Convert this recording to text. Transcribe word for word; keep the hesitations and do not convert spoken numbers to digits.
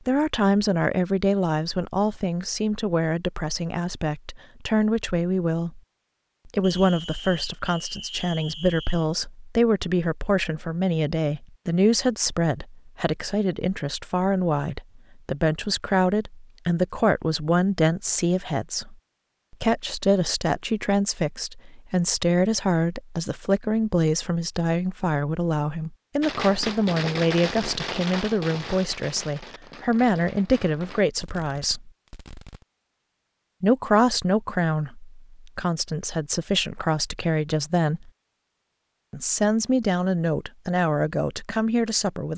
There are times in our everyday lives when all things seem to wear a depressing aspect, turn which way we will. It was one of the first of Constance Channing's bitter pills. They were to be her portion for many a day. The news had spread, had excited interest far and wide. The bench was crowded, and the court was one dense sea of heads. Ketch stood a statue transfixed, and stared as hard as the flickering blaze from his dying fire would allow him. In the course of the morning Lady Augusta came into the room boisterously, her manner indicative of great surprise. No cross, no crown. Constance had sufficient cross to carry just then. Sends me down a note an hour ago to come here to supper with